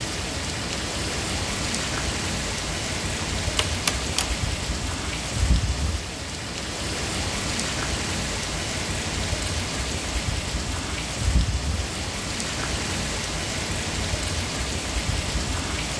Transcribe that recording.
(no speech)